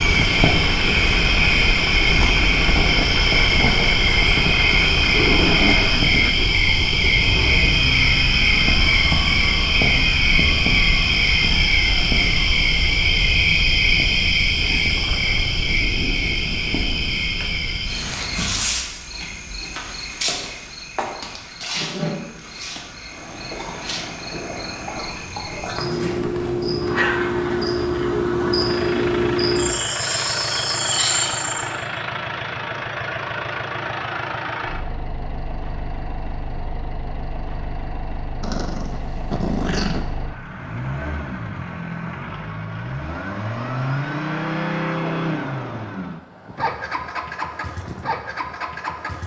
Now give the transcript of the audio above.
(no speech)